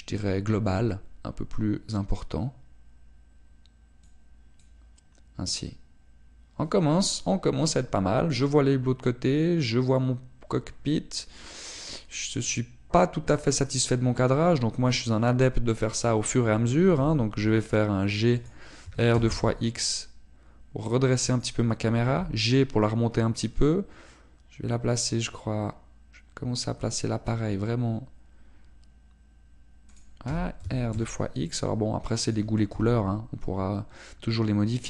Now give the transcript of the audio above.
je dirais, global, un peu plus important. Ainsi. On commence à être pas mal. Je vois les hublots de côté, je vois mon cockpit. Je ne suis pas tout à fait satisfait de mon cadrage, donc moi je suis un adepte de faire ça au fur et à mesure. Hein, donc je vais faire un G R 2 fois X pour redresser un petit peu ma caméra. G pour la remonter un petit peu. Je vais la placer, je crois. Je vais commencer à placer l'appareil vraiment. Ah, R 2 fois X. Alors bon, après c'est des goûts, les couleurs. Hein, on pourra toujours les modifier.